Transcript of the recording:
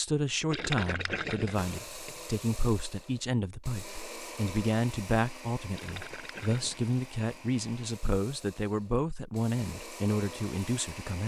stood a short time for dividing, taking post at each end of the pipe, and began to back alternately, thus giving the cat reason to suppose that they were both at one end, in order to induce her to come in.